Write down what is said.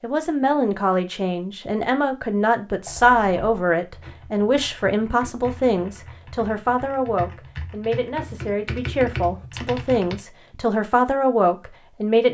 It was a melancholy change, and Emma could not but sigh over it, and wish for impossible things, till her father awoke and made it necessary to be cheerful.